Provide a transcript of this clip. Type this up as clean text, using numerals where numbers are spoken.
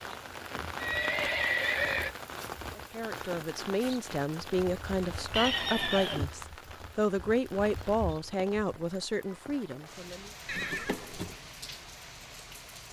The character of its main stems being a kind of stark uprightness, though the great white balls hang out with a certain freedom from the